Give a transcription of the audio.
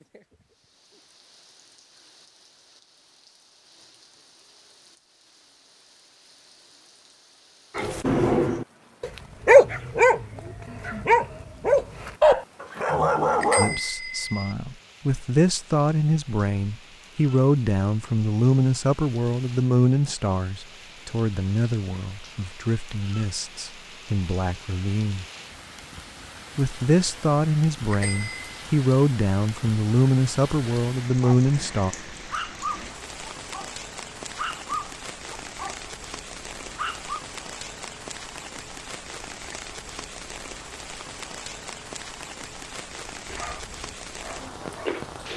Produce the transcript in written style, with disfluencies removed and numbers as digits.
Pipes smiled. With this thought in his brain, he rode down from the luminous upper world of the moon and stars toward the netherworld of drifting mists in Black Ravine. With this thought in his brain, he rode down from the luminous upper world of the moon and stars.